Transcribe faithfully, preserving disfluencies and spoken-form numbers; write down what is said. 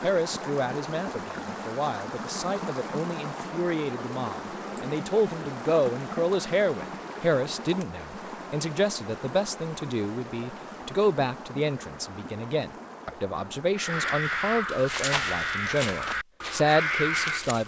Harris drew out his map again for a while, but the sight of it only infuriated the mob, and they told him to go and curl his hair with it. Harris didn't know, and suggested that the best thing to do would be to go back to the entrance and begin again. Observations on carved oak and life in general. Sad case of Stuyvesant.